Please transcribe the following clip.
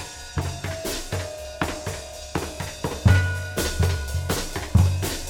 (no speech)